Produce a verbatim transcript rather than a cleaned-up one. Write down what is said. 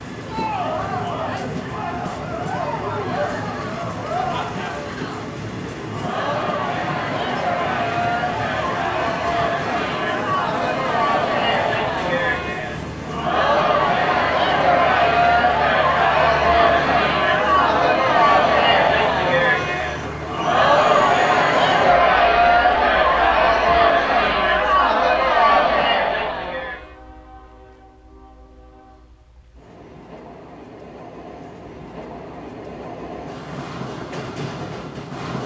(no speech)